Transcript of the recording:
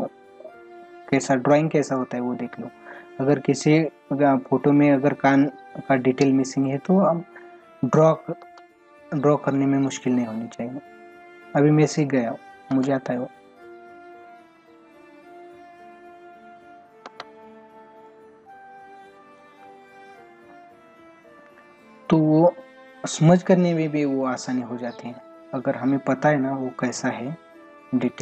कैसा ड्राइंग कैसा होता है वो देख लो। अगर किसी फोटो में अगर कान का डिटेल मिसिंग है तो अब ड्रॉ करने में मुश्किल नहीं होनी चाहिए। अभी मैं सीख गया, मुझे आता है वो। तो वो समझ करने में भी वो आसानी हो जाती है अगर हमें पता है ना वो कैसा है डिटेल।